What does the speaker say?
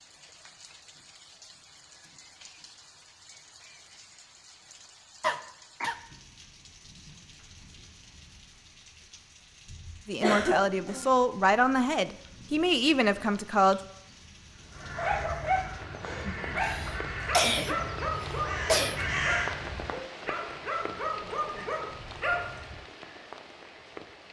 The immortality of the soul right on the head. He may even have come to call it